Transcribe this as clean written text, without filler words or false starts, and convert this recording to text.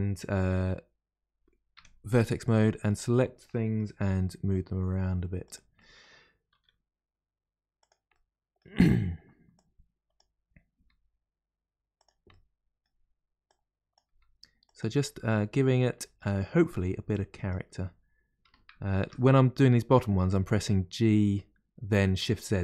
and vertex mode and select things and move them around a bit. So just giving it hopefully a bit of character. When I'm doing these bottom ones, I'm pressing G then Shift Z